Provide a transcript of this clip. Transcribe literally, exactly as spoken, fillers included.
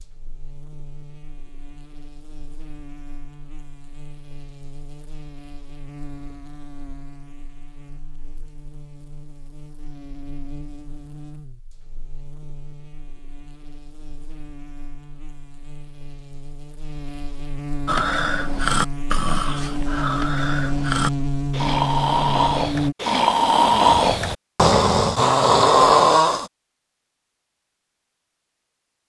(no speech)